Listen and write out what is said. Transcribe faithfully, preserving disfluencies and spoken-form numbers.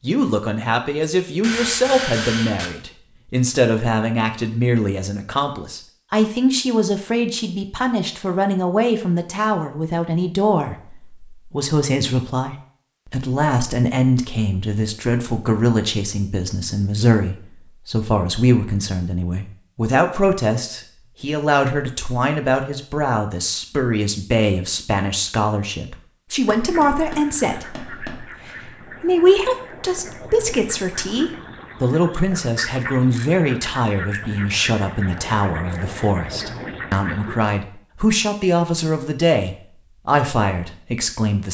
You look unhappy as if you yourself had been married, instead of having acted merely as an accomplice." "I think she was afraid she'd be punished for running away from the tower without any door," was José's reply. At last an end came to this dreadful guerrilla chasing business in Missouri, so far as we were concerned anyway. Without protest, he allowed her to twine about his brow this spurious bay of Spanish scholarship. She went to Martha and said, "May we have just biscuits for tea?" The little princess had grown very tired of being shut up in the tower of the forest, and cried, "Who shot the officer of the day?" "I fired," exclaimed the